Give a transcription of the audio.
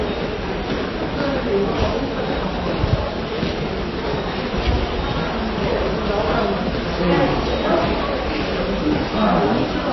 (no speech)